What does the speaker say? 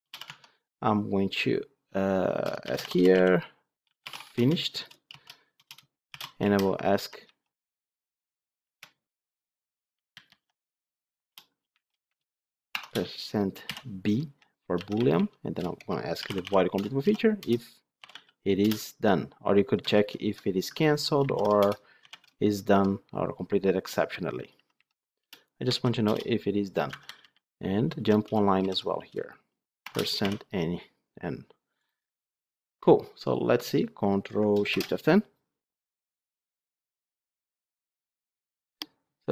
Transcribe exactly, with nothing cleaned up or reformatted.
I'm going to uh, ask here, finished, and I will ask percent b for boolean, and then I'm going to ask the void completable feature if it is done, or you could check if it is cancelled or is done or completed exceptionally. I just want to know if it is done, and jump one line as well here, percent n n. Cool. So let's see. Control Shift F ten.